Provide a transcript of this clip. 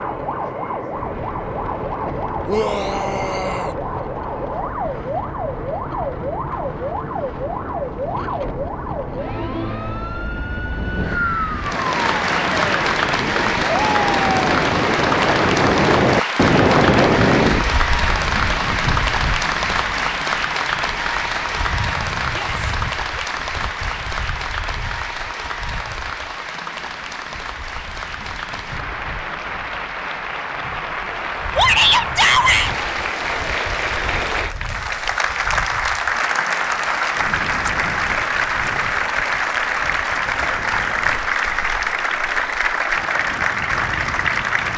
(no speech)